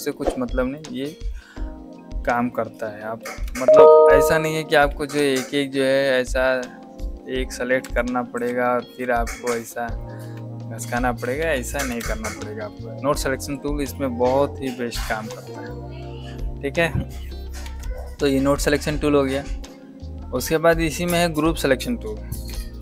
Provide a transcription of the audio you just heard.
से कुछ मतलब नहीं, ये काम करता है। आप मतलब ऐसा नहीं है कि आपको जो एक जो है ऐसा एक सेलेक्ट करना पड़ेगा और फिर आपको ऐसा घसकाना पड़ेगा, ऐसा नहीं करना पड़ेगा आपको। नोट सिलेक्शन टूल इसमें बहुत ही बेस्ट काम करता है, ठीक है। तो ये नोट सिलेक्शन टूल हो गया। उसके बाद इसी में है ग्रुप सिलेक्शन टूल।